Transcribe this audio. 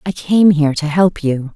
I came here to help you.